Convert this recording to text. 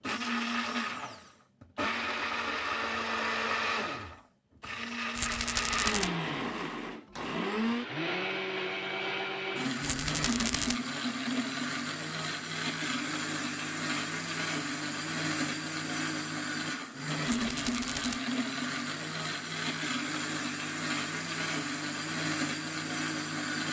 (no speech)